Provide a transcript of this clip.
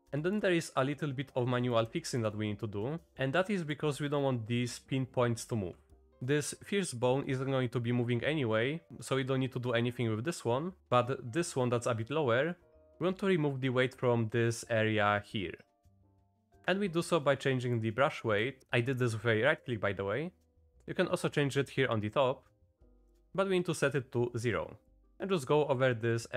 And then there is a little bit of manual fixing that we need to do, and that is because we don't want these pinpoints to move. This first bone isn't going to be moving anyway, so we don't need to do anything with this one, but this one that's a bit lower, we want to remove the weight from this area here. And we do so by changing the brush weight. I did this with a right click, by the way. You can also change it here on the top, but we need to set it to 0. And just go over this